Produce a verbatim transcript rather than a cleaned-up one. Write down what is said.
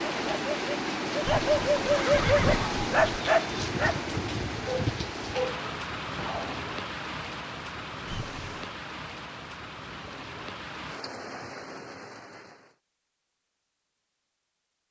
(no speech)